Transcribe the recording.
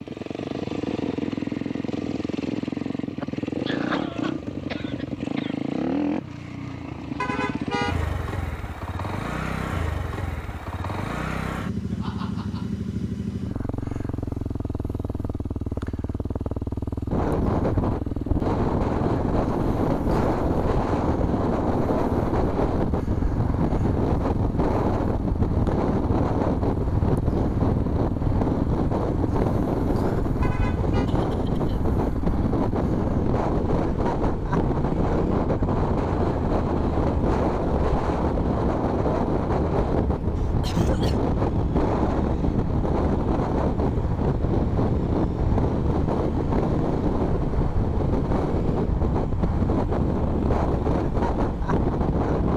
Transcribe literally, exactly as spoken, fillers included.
(no speech)